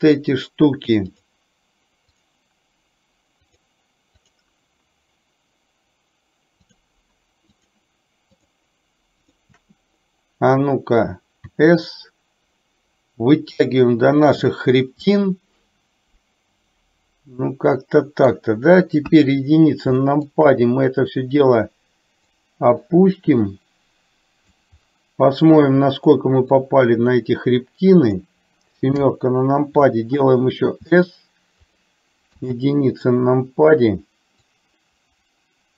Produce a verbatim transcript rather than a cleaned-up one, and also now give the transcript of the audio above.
эти штуки. А ну-ка, S. Вытягиваем до наших хребтин. Ну, как-то так-то, да? Теперь единица на нампаде. Мы это все дело опустим. Посмотрим, насколько мы попали на эти хребтины. Семерка на нампаде. Делаем еще S. Единица на нампаде.